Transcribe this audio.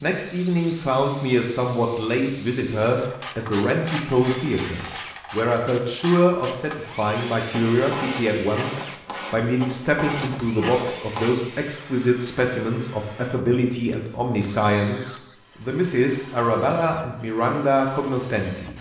Next evening found me a somewhat late visitor at the Rentipole Theatre, where I felt sure of satisfying my curiosity at once by merely stepping into the box of those exquisite specimens of affability and omniscience, the Misses Arabella and Miranda Cognoscenti.